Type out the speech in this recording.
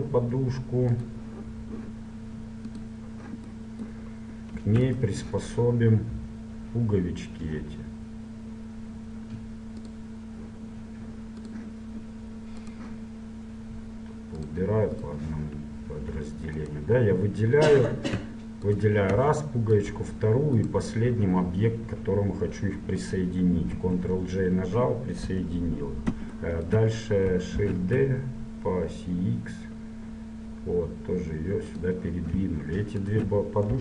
подушку. К ней приспособим пуговички эти. Убираю по одному подразделению. Да, я выделяю раз пуговичку, вторую и последним объект, к которому хочу их присоединить. Ctrl-J нажал, присоединил. Дальше Shift-D по оси X. Вот, тоже ее сюда передвинули. Эти две подушки